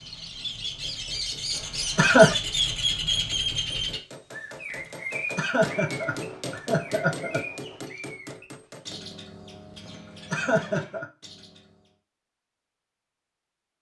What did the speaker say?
(no speech)